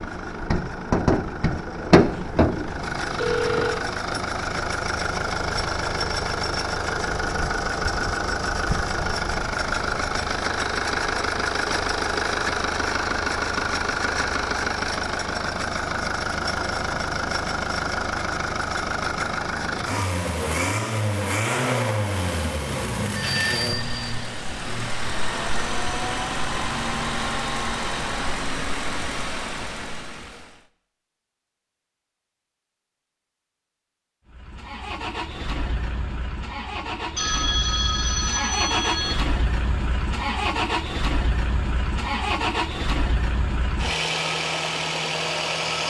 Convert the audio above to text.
(no speech)